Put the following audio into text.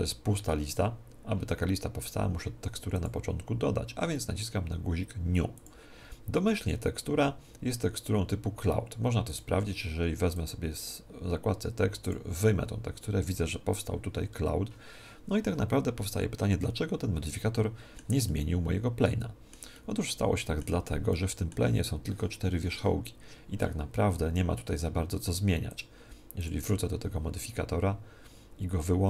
To jest pusta lista. Aby taka lista powstała, muszę teksturę na początku dodać, a więc naciskam na guzik New. Domyślnie tekstura jest teksturą typu Cloud. Można to sprawdzić, jeżeli wezmę sobie w zakładce tekstur, wyjmę tą teksturę, widzę, że powstał tutaj Cloud. No i tak naprawdę powstaje pytanie, dlaczego ten modyfikator nie zmienił mojego plane'a. Otóż stało się tak dlatego, że w tym plane'ie są tylko 4 wierzchołki i tak naprawdę nie ma tutaj za bardzo co zmieniać. Jeżeli wrócę do tego modyfikatora i go wyłączę,